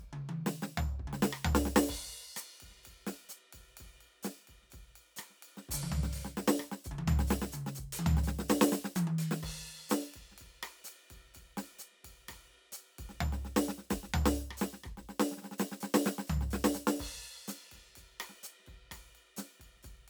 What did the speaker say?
(no speech)